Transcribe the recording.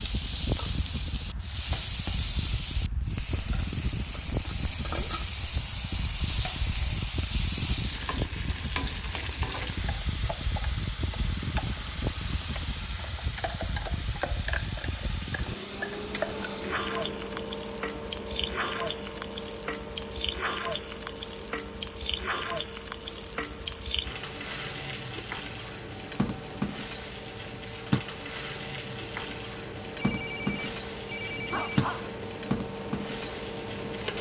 (no speech)